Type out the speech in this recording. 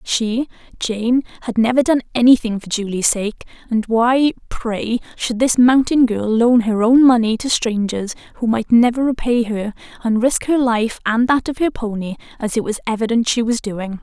She, Jane, had never done anything for Julie's sake, and why, pray, should this mountain girl loan her own money to strangers who might never repay her, and risk her life and that of her pony, as it was evident she was doing?